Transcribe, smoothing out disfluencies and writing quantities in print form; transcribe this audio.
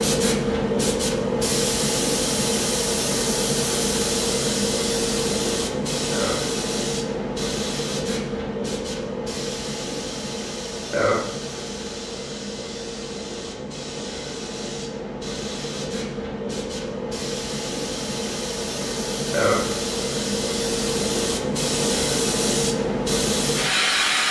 (no speech)